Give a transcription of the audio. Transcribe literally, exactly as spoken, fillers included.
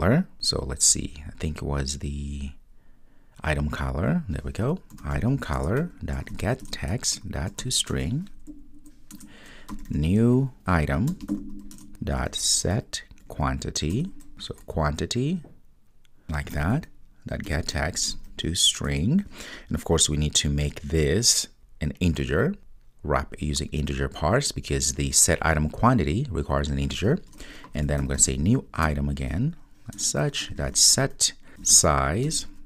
color. So let's see, I think it was the item color. There we go. Item color dot get text dot toString new item dot set quantity. So quantity like that, dot get text toString. And of course we need to make this an integer, wrap using integer parse because the set item quantity requires an integer. And then I'm going to say new item again as such, that set size